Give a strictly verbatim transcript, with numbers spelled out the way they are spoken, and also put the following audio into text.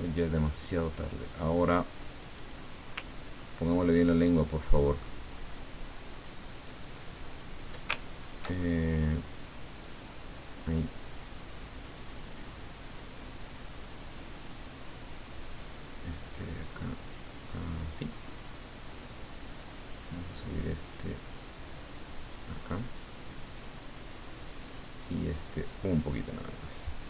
Ya es demasiado tarde. Ahora pongámosle bien la lengua, por favor. Eh, ahí. Este de acá, así. Vamos a subir este acá y este un poquito nada más.